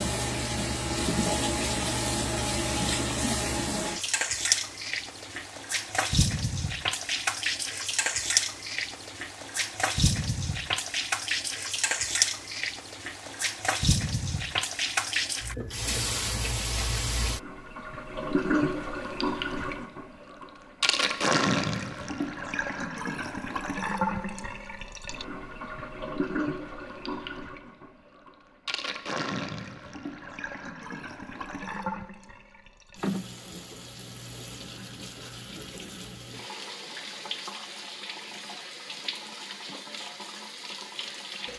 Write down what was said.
(no speech)